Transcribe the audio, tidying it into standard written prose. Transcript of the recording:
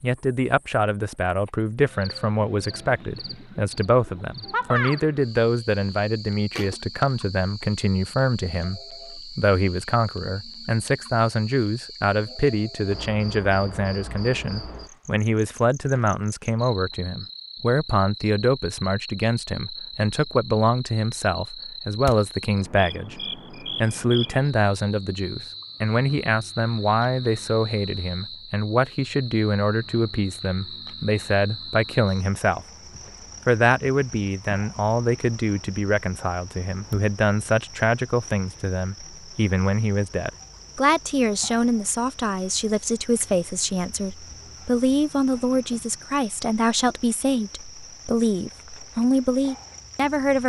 Yet did the upshot of this battle prove different from what was expected, as to both of them. For neither did those that invited Demetrius to come to them continue firm to him, though he was conqueror, and 6,000 Jews, out of pity to the change of Alexander's condition, when he was fled to the mountains, came over to him. Whereupon Theodopus marched against him, and took what belonged to himself, as well as the king's baggage, and slew 10,000 of the Jews. And when he asked them why they so hated him, and what he should do in order to appease them, they said, by killing himself. For that it would be then all they could do to be reconciled to him, who had done such tragical things to them, even when he was dead. Glad tears shone in the soft eyes she lifted to his face as she answered, Believe on the Lord Jesus Christ, and thou shalt be saved. Believe, only believe. Never heard of a